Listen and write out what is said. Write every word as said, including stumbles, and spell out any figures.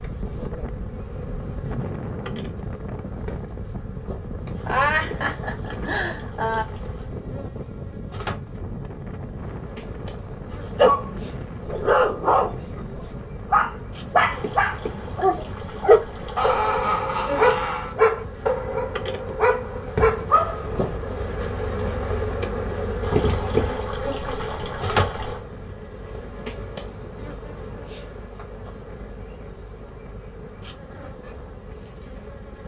Ah! Ah!